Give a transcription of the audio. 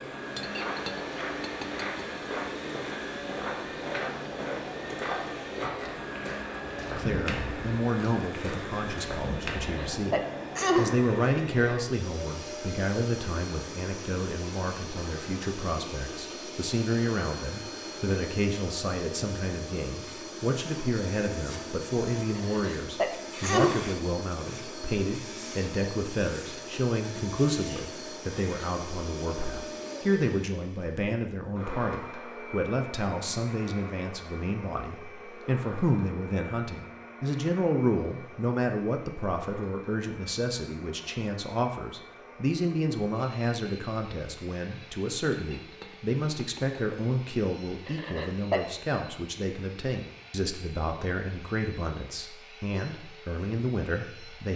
Clearer and more noble for the conscious polish which he received. As they were riding carelessly homeward, beguiling the time with anecdote and remark upon their future prospects, the scenery around them, with an occasional sight at some kind of game, what should appear ahead of them but 4 Indian warriors, remarkably well mounted, painted, and decked with feathers, showing conclusively that they were out upon the warpath. Here they were joined by a band of their own party, who had left Taos some days in advance of the main body, and for whom they were then hunting. As a general rule, no matter what the profit or urgent necessity which chance offers, these Indians will not hazard a contest when, to a certainty, they must expect their own kill will equal the number of scalps which they can obtain. Existed about there in great abundance, and, early in the winter, they